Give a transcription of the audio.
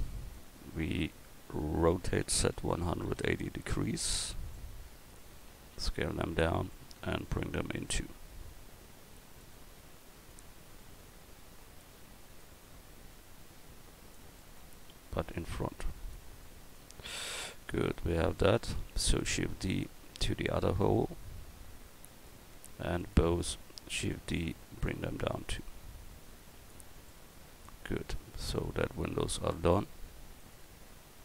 We rotate set 180 degrees, scale them down and bring them into. But in front. Good, we have that. So Shift D to the other hole, and both Shift D, bring them down too. Good, so that windows are done.